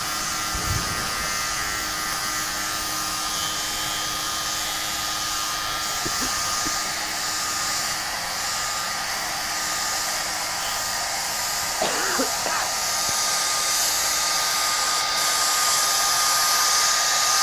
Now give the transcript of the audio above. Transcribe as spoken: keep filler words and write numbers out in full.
(no speech)